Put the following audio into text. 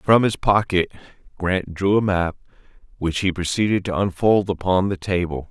From his pocket, Grant drew a map, which he proceeded to unfold upon the table.